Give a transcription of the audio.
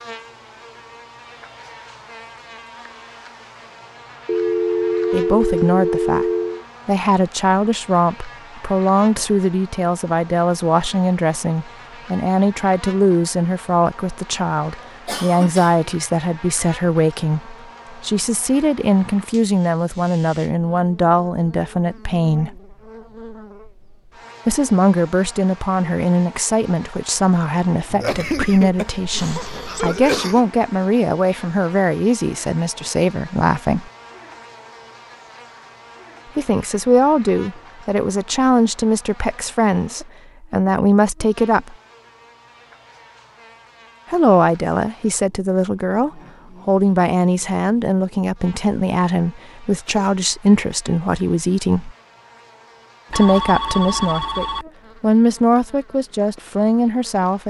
They both ignored the fact. They had a childish romp, prolonged through the details of Idela's washing and dressing, and Annie tried to lose, in her frolic with the child, the anxieties that had beset her waking. She succeeded in confusing them with one another in one dull, indefinite pain. Mrs. Munger burst in upon her in an excitement which somehow had an effect of premeditation. "I guess you won't get Maria away from her very easy," said Mr. Saver, laughing. "He thinks, as we all do, that it was a challenge to Mr. Peck's friends, and that we must take it up." "Hello, Idella," he said to the little girl, holding by Annie's hand and looking up intently at him with childish interest in what he was eating. To make up to Miss Northwick, when Miss Northwick was just flinging herself